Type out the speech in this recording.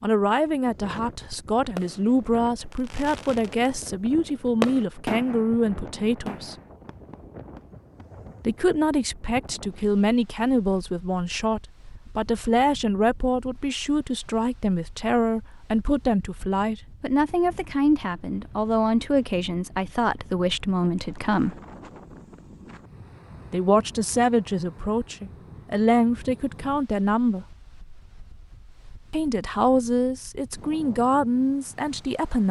On arriving at the hut, Scott and his lubras prepared for their guests a beautiful meal of kangaroo and potatoes. They could not expect to kill many cannibals with one shot, but the flash and report would be sure to strike them with terror and put them to flight. But nothing of the kind happened, although on 2 occasions I thought the wished moment had come. They watched the savages approaching. At length they could count their number. Painted houses, its green gardens, and the apennines